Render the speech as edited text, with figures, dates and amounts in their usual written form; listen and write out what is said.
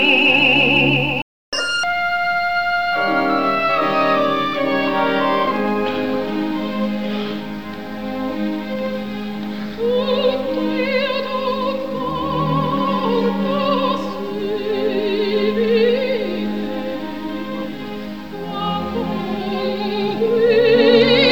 (no speech)